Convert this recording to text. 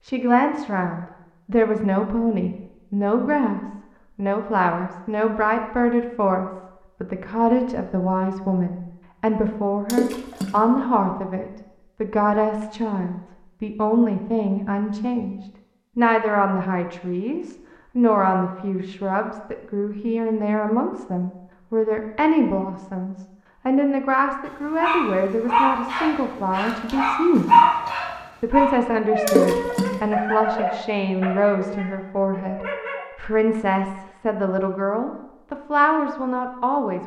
She glanced round. There was no pony, no grass, no flowers, no bright-birded forest, but the cottage of the wise woman, and before her, on the hearth of it, the goddess child, the only thing unchanged. Neither on the high trees, nor on the few shrubs that grew here and there amongst them, were there any blossoms, and in the grass that grew everywhere there was not a single flower to be seen. The princess understood, and a flush of shame rose to her forehead. "Princess," said the little girl, "the flowers will not always